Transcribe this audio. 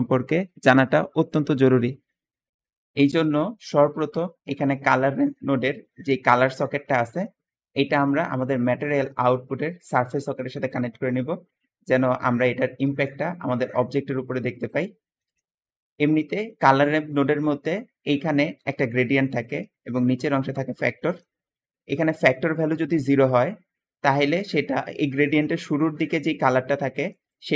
সম্পর্কে জানাটা অত্যন্ত জরুরি। এই জন্য সর্বপ্রথম এখানে কালার নোডের যে কালার সকেটটা আছে এটা আমরা আমাদের ম্যাটেরিয়াল আউটপুটের সারফেস সকেটের সাথে কানেক্ট করে নিব, যেন আমরা এটার ইম্প্যাক্টটা আমাদের অবজেক্টের উপরে দেখতে পাই। এমনিতে কালার র্যাম্প নোডের মধ্যে এইখানে একটা গ্রেডিয়েন্ট থাকে এবং নিচের অংশে থাকে ফ্যাক্টর। এখানে ফ্যাক্টর ভ্যালু যদি 0 হয় তাহলে সেটা এই গ্রেডিয়েন্টের শুরুর দিকে যে কালারটা থাকে